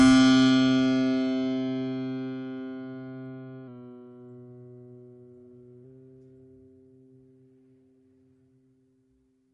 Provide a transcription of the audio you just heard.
(no speech)